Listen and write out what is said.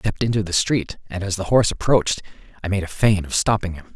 stepped into the street, and as the horse approached, I made a feint of stopping him.